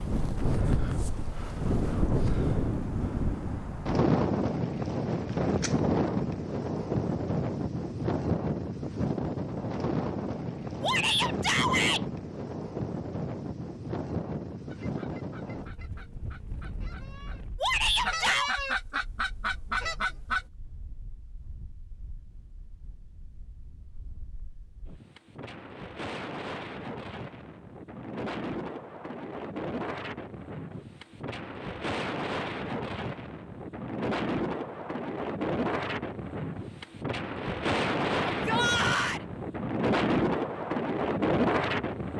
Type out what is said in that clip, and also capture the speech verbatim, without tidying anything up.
(no speech)